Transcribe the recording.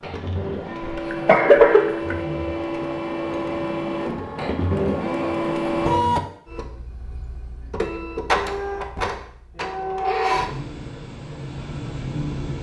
(no speech)